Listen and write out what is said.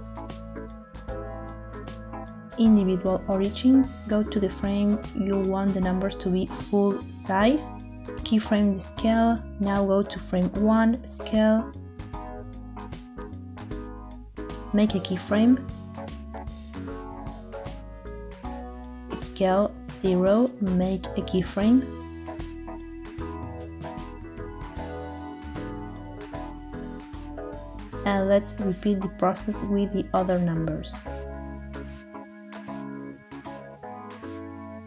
Individual origins, go to the frame you want the numbers to be full size, keyframe the scale, now go to frame 1, scale, make a keyframe, scale 0, make a keyframe, and let's repeat the process with the other numbers.